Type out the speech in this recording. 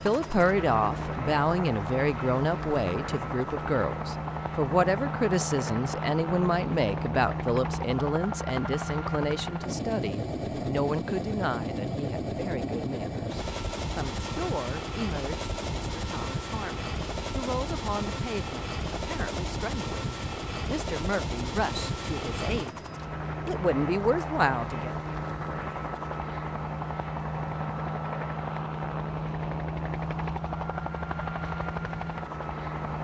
Philip hurried off, bowing in a very grown-up way to the group of girls. For whatever criticisms anyone might make about Philip's indolence and disinclination to study, no one could deny that he had very good manners. From his door emerged Mr. Thomas Harmon, who rolled upon the pavement, apparently strangling. Mr. Murphy rushed to his aid. It wouldn't be worthwhile to get